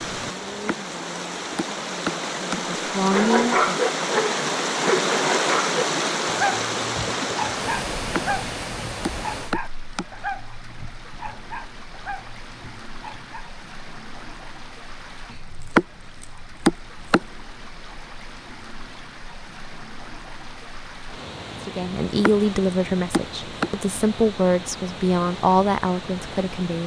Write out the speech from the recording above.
Again and eagerly delivered her message. But the simple words was beyond all that eloquence could have conveyed.